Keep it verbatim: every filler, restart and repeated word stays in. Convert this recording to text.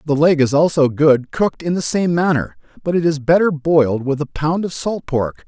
The leg is also good cooked in the same manner, but it is better boiled with a pound of salt pork,